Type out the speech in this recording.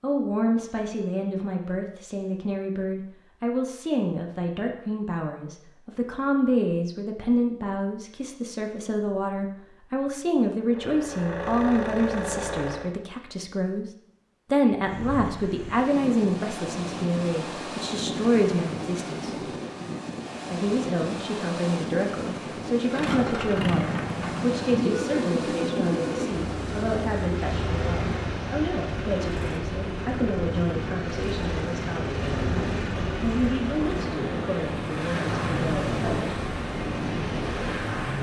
O warm, spicy land of my birth, sang the canary bird, I will sing of thy dark green bowers, of the calm bays where the pendant boughs kiss the surface of the water. I will sing of the rejoicing of all my brothers and sisters where the cactus grows. Then, at last, would the agonizing restlessness be allayed, which destroys my existence. As he was ill, she comprehended directly, so she brought him a pitcher of water, which tasted certainly to be strong as the sea, although it had been fetched from the well. Oh no, he answered earnestly, I can only join in conversation with this colleague. And indeed, one must do, according to the words of the